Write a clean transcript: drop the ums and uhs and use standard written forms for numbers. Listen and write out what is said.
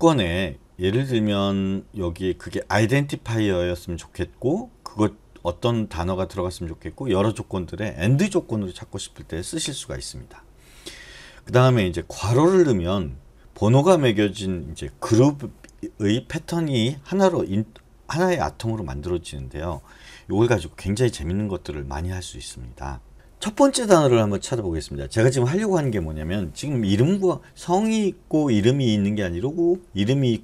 조건에 예를 들면 여기에 그게 아이덴티파이어였으면 좋겠고 그것 어떤 단어가 들어갔으면 좋겠고 여러 조건들에 AND 조건으로 찾고 싶을 때 쓰실 수가 있습니다. 그 다음에 이제 괄호를 넣으면 번호가 매겨진 이제 그룹의 패턴이 하나의 아톰으로 만들어지는데요. 이걸 가지고 굉장히 재밌는 것들을 많이 할 수 있습니다. 첫 번째 단어를 한번 찾아보겠습니다. 제가 지금 하려고 하는 게 뭐냐면 지금 이름과 성이 있고 이름이 있는 게 아니고 이름이